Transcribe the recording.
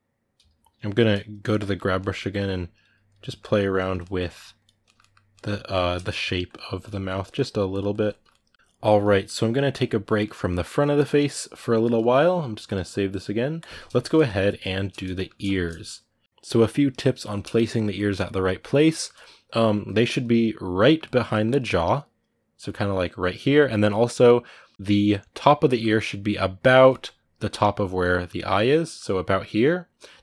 I'm gonna go to the grab brush again and just play around with the shape of the mouth just a little bit. Alright, so I'm going to take a break from the front of the face for a little while. I'm just going to save this again. Let's go ahead and do the ears. So a few tips on placing the ears at the right place. They should be right behind the jaw. So kind of like right here. And then also the top of the ear should be about the top of where the eye is. So about here.